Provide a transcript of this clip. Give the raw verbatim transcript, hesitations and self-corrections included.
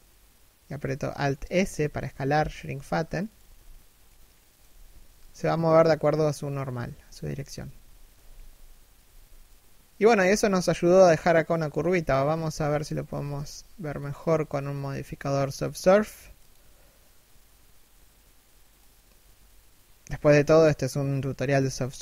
y aprieto Alt S para escalar Shrink Fatten, se va a mover de acuerdo a su normal, a su dirección. Y bueno, y eso nos ayudó a dejar acá una curvita. Vamos a ver si lo podemos ver mejor con un modificador Subsurf. Después de todo, este es un tutorial de Subsurf.